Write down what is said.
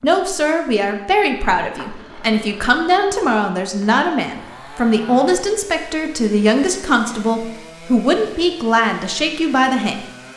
No, sir, we are very proud of you. And if you come down tomorrow and there's not a man, from the oldest inspector to the youngest constable, who wouldn't be glad to shake you by the hand,